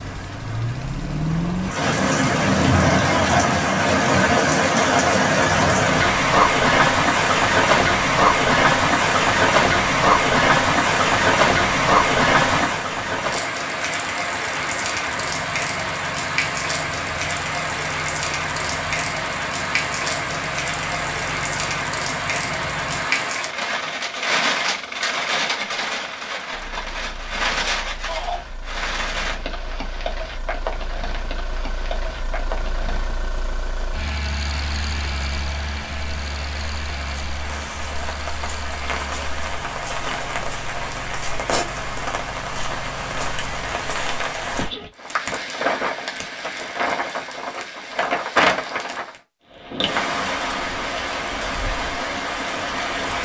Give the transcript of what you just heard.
(no speech)